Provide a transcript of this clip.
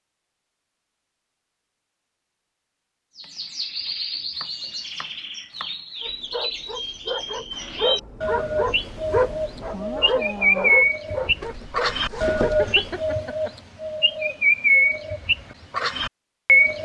(no speech)